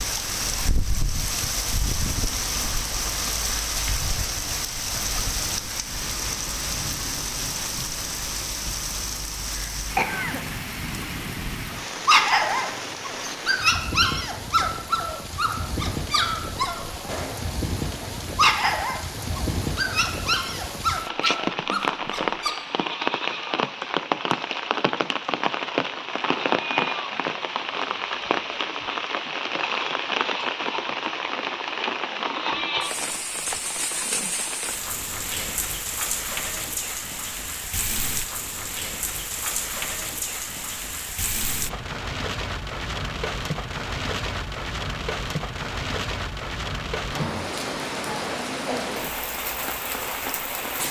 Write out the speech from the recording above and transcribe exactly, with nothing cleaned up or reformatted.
(no speech)